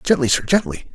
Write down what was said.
Gently, sir, gently.